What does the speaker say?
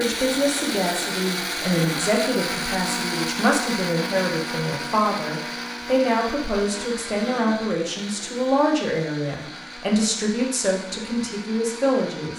which gives us sagacity and an executive capacity which must have been inherited from their father, they now propose to extend their operations to a larger area and distribute soap to contiguous villages.